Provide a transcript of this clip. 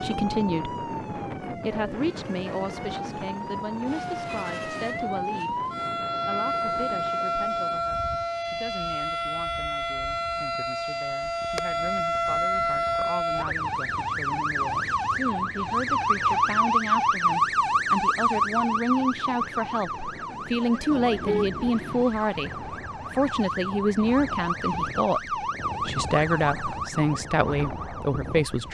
She continued, "It hath reached me, O auspicious king, that when Yunus the scribe said to Walid, Allah forbid I should repent over her." "A dozen nans if you want them, my dear," answered Mr. Bear, who had room in his fatherly heart for all the naughty neglected children in the world. Soon he heard the creature bounding after him, and he uttered one ringing shout for help, feeling too late that he had been foolhardy. Fortunately, he was nearer camp than he thought. She staggered up, saying stoutly, though her face was